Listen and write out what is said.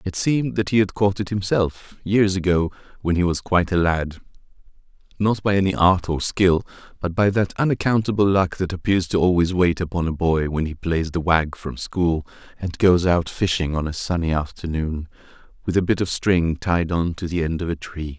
It seemed that he had caught it himself years ago when he was quite a lad. Not by any art or skill, but by that unaccountable luck that appears to always wait upon a boy when he plays the wag from school and goes out fishing on a sunny afternoon, with a bit of string tied on to the end of a tree.